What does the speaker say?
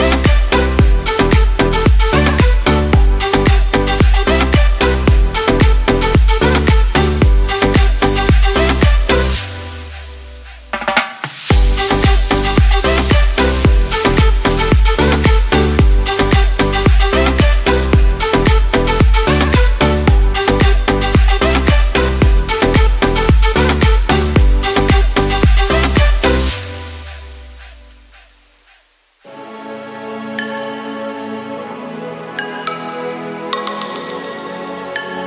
(no speech)